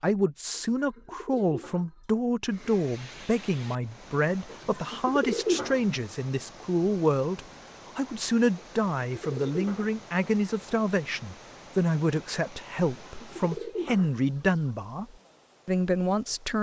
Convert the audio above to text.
I would sooner crawl from door to door, begging my bread of the hardest strangers in this cruel world. I would sooner die from the lingering agonies of starvation than I would accept help from Henry Dunbar." Having been once turned